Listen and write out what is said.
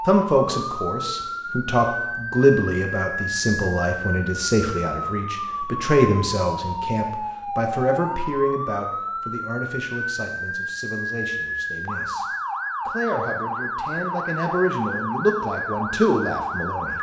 Some folks, of course, who talk glibly about the simple life when it is safely out of reach, betray themselves in camp by forever peering about for the artificial excitements of civilization which they miss. "Claire, Hubbard, you're tanned like an aboriginal, and you look like one, too," laughed Maloney.